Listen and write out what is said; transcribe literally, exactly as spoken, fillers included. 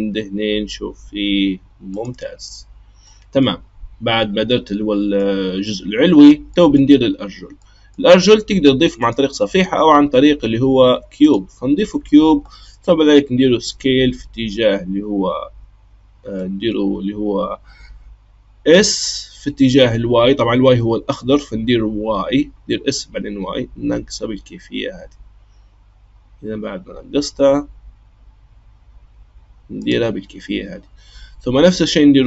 دهنين شوف فيه ممتاز. تمام. بعد ما درت اللي هو الجزء العلوي تو بندير الأرجل. الأرجل تقدر تضيفهم عن طريق صفيحة أو عن طريق اللي هو كيوب، فنضيفه كيوب فبذلك نديره سكيل في اتجاه اللي هو نديره اللي هو اس في اتجاه الواي، طبعا الواي هو الأخضر فندير واي، ندير اس بعدين واي، ننقصها بالكيفية هذه. إذا بعد ما نقصتها نديرها بالكيفية هذه، ثم نفس الشيء ندير